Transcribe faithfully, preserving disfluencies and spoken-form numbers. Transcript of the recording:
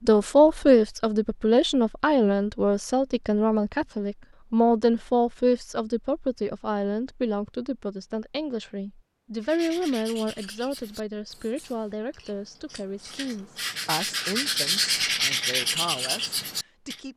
Though four-fifths of the population of Ireland were Celtic and Roman Catholic, more than four-fifths of the property of Ireland belonged to the Protestant Englishry. The very women were exhorted by their spiritual directors to carry skins as infants and wear towels to keep